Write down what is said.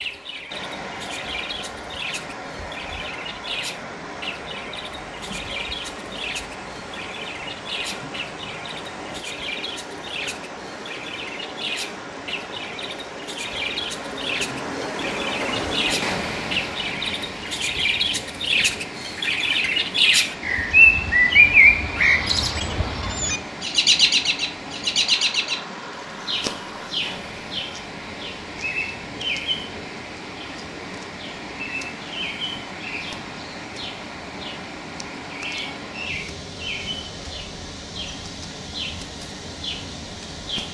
(no speech)